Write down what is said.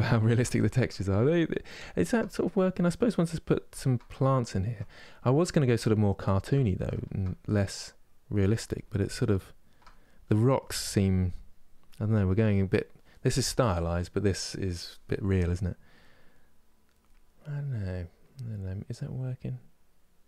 how realistic the textures are. Is that sort of working? I suppose once I've put some plants in here, I was going to go sort of more cartoony though, and less realistic, but it's sort of, the rocks seem, I don't know, we're going a bit, this is stylized, but this is a bit real, isn't it? I don't know, is that working?